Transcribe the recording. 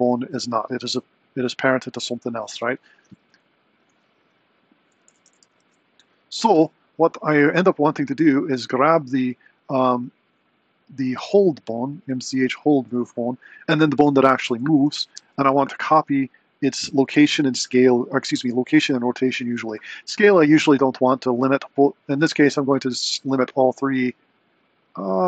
phone is not. It is parented to something else, right? So what I end up wanting to do is grab the hold bone, MCH hold move bone, and then the bone that actually moves, and I want to copy its location and scale, or excuse me, location and rotation usually. Scale I usually don't want to limit. In this case, I'm going to limit all three.